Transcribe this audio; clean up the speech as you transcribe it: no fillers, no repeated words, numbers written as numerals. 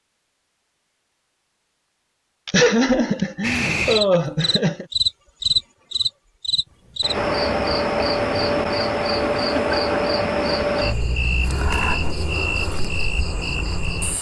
Oh.